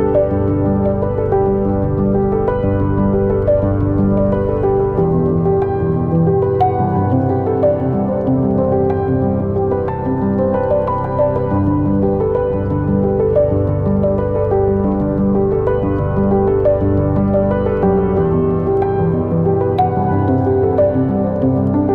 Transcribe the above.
(no speech)